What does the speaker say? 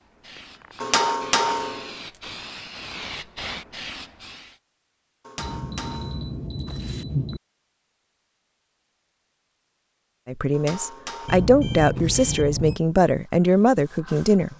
My pretty miss, I don't doubt your sister is making butter and your mother cooking dinner.